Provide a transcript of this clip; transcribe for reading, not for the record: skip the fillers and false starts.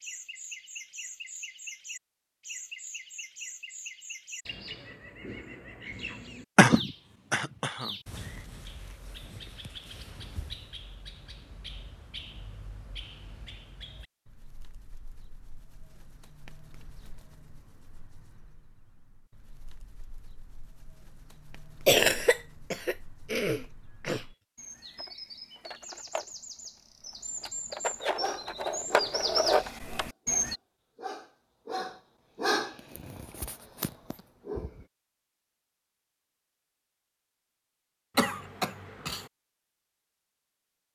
(no speech)